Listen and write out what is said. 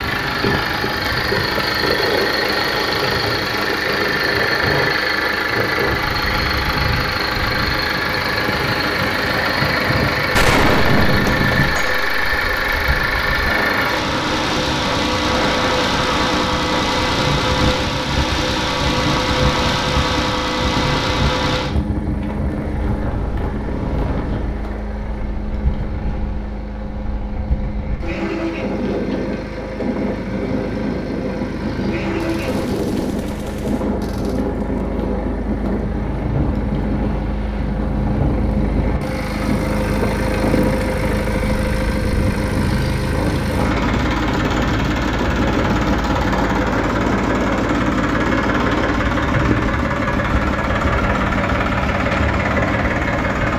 (no speech)